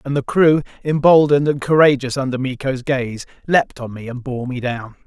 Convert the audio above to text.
and the crew, emboldened and courageous under Miko's gaze, leapt on me and bore me down.